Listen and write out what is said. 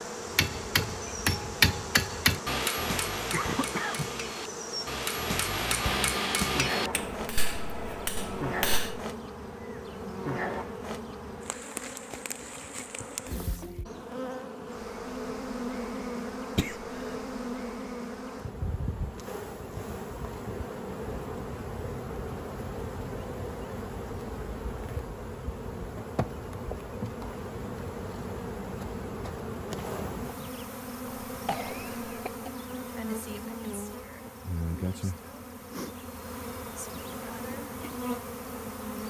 Gotcha.